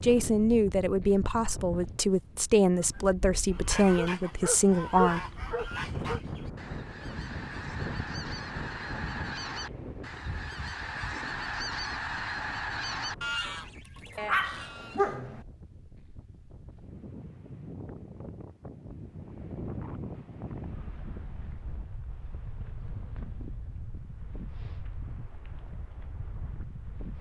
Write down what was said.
Jason knew that it would be impossible to withstand this bloodthirsty battalion with his single arm.